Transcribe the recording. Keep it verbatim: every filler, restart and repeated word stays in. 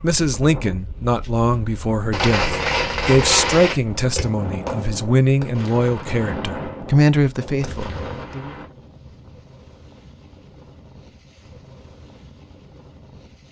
Missus Lincoln, not long before her death, gave striking testimony of his winning and loyal character. Commander of the Faithful.